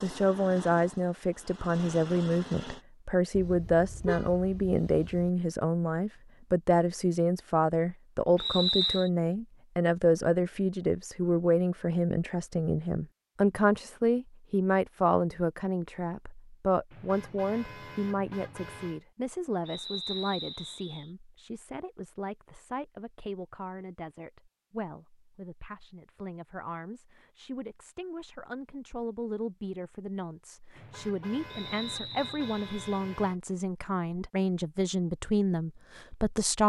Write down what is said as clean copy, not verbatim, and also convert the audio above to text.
With Chauvelin's eyes now fixed upon his every movement, Percy would thus not only be endangering his own life, but that of Suzanne's father, the old Comte de Tournay, and of those other fugitives who were waiting for him and trusting in him. Unconsciously, he might fall into a cunning trap, but once warned, he might yet succeed. Mrs. Levis was delighted to see him. She said it was like the sight of a cable car in a desert. Well, with a passionate fling of her arms, she would extinguish her uncontrollable little beater for the nonce. She would meet and answer every one of his long glances in kind, range of vision between them. But the star